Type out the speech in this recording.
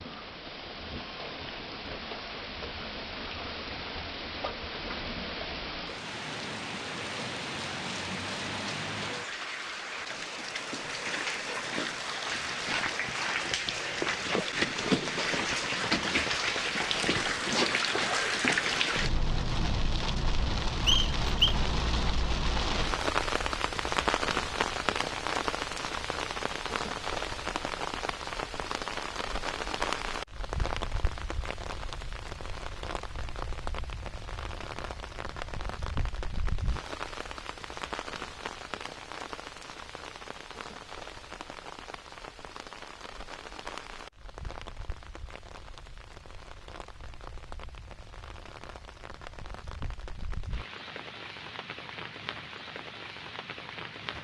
(no speech)